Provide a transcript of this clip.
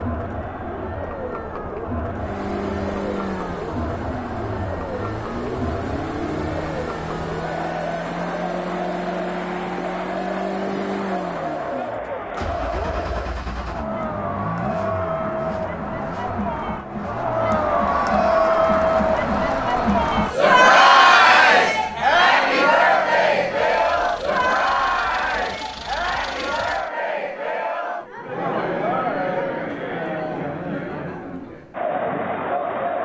(no speech)